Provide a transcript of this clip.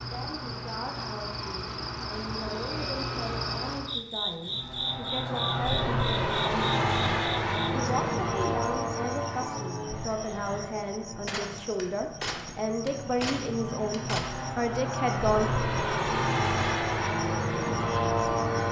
Then we start our food, and we are really going to try all design to get your hair into. He walks up and down as a custom, Torpenhow's hand on Dick's shoulder, and Dick buried in his own thoughts, for Dick had gone